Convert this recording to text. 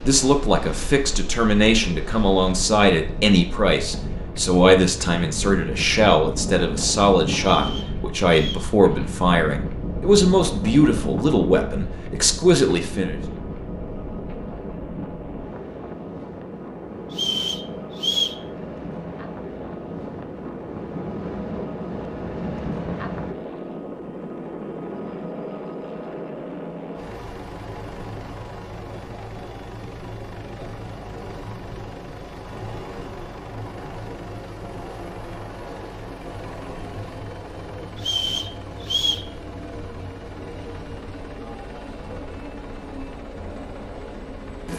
This looked like a fixed determination to come alongside at any price, so I this time inserted a shell instead of a solid shot, which I had before been firing. It was a most beautiful little weapon, exquisitely finished.